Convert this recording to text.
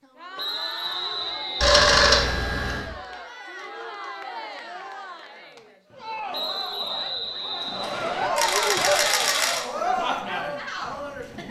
(no speech)